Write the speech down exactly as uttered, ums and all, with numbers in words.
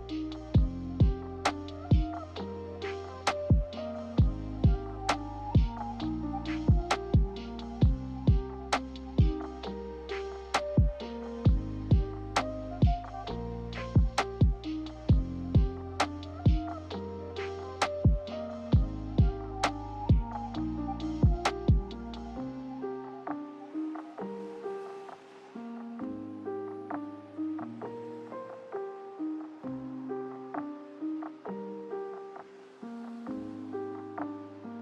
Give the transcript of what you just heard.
(no speech)